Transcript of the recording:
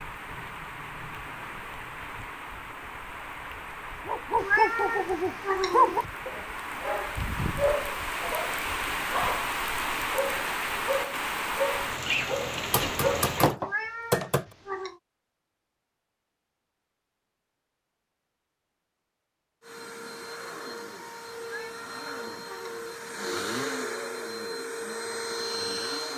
(no speech)